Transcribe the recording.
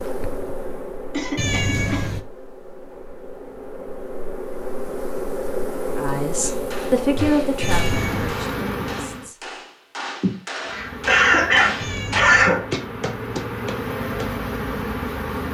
Eyes. The figure of the traveler.